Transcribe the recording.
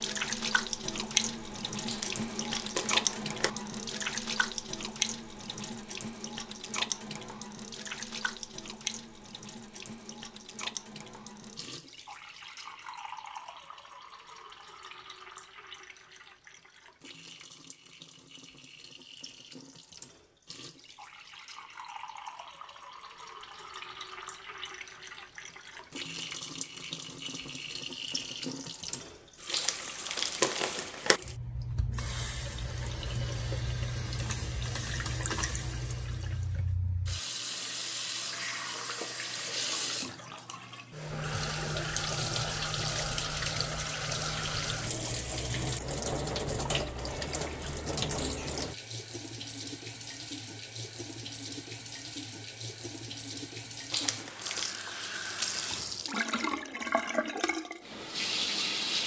(no speech)